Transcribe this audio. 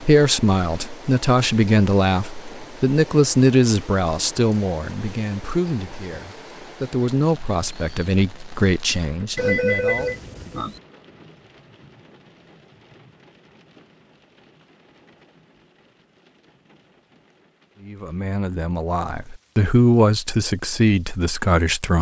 Pierre smiled. Natásha began to laugh. But Nicholas knitted his brows still more and began proving to Pierre that there was no prospect of any great change, and that all... leave a man of them alive, who was to succeed to the Scottish throne.